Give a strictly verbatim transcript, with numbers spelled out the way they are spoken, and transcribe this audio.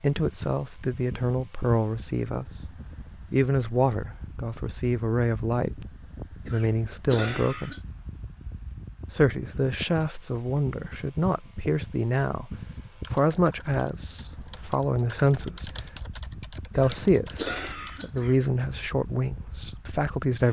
Into itself did the eternal pearl receive us, even as water doth receive a ray of light, remaining still unbroken. Certes, the shafts of wonder should not pierce thee now, for as much as, following the senses, thou seest that the reason has short wings, faculties diverse,